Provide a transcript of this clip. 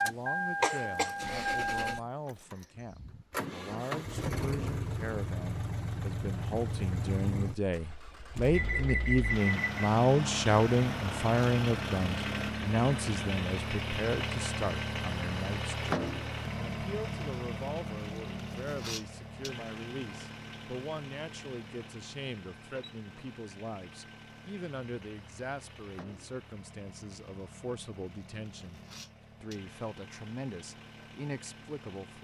Along the trail, not over a mile from camp, a large Persian caravan has been halting during the day. Late in the evening, loud shouting and firing of guns announces them as prepared to start on their night's journey. An appeal to the revolver will invariably secure my release, but one naturally gets ashamed of threatening people's lives, even under the exasperating circumstances of a forcible detention. 3 felt a tremendous, inexplicable